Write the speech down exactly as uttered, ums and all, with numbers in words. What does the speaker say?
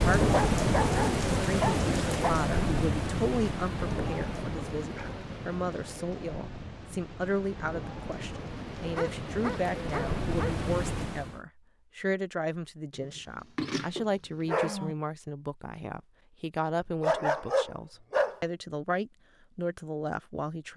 park drinking with her father, who would be totally unprepared for his visit. Her mother, so ill, seemed utterly out of the question, and if she drew back now, it would be worse than ever. Sure to drive him to the gin shop. I should like to read you some remarks in a book I have. He got up and went to his bookshelves, neither to the right nor to the left, while he